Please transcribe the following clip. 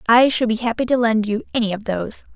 I should be happy to lend you any of those.